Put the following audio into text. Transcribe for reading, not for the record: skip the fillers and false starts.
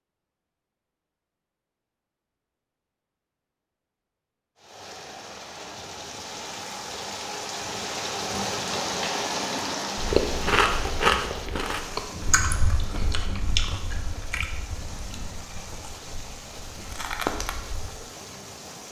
(no speech)